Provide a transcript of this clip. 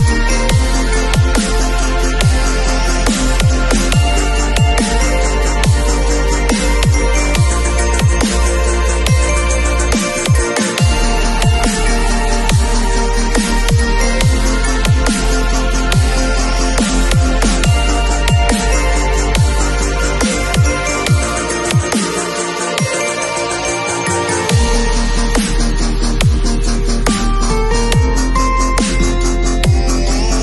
(no speech)